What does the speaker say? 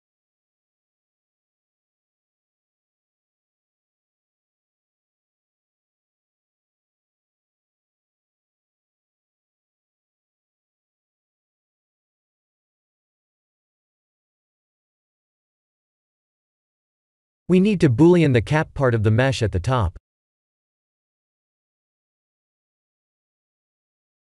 We need to boolean the cap part of the mesh at the top.